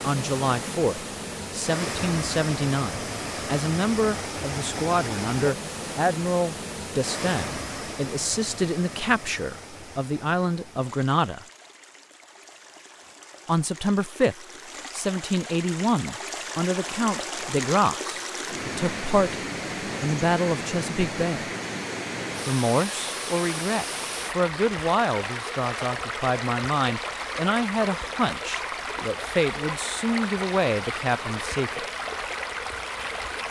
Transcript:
On July 4, 1779, as a member of the squadron under Admiral D'Estaing, it assisted in the capture of the island of Grenada. On September 5, 1781, under the Count de Grasse, it took part in the Battle of Chesapeake Bay. Remorse or regret? For a good while these thoughts occupied my mind, and I had a hunch that fate would soon give away the captain's secret.